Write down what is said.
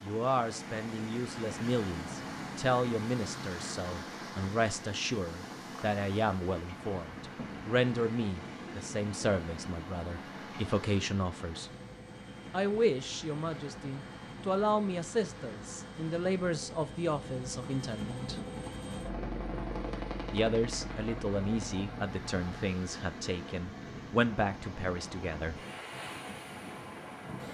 You are spending useless millions. Tell your ministers so, and rest assured that I am well informed. Render me the same service, my brother, if occasion offers. I wish, your majesty, to allow me assistance in the labors of the office of intendant. The others, a little uneasy at the turn things had taken, went back to Paris together.